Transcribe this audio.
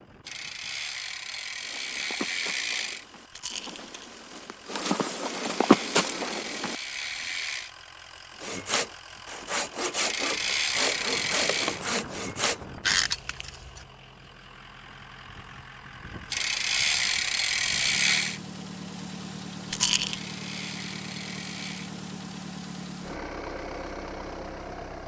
(no speech)